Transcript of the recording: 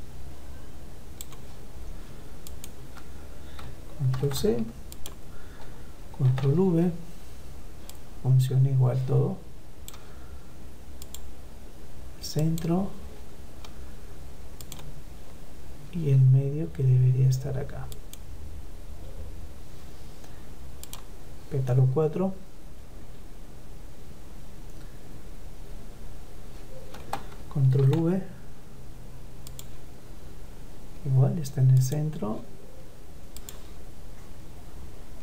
Control C, Control V, funciona igual todo, centro y el medio que debería estar acá. Pétalo 4, Control V, igual está en el centro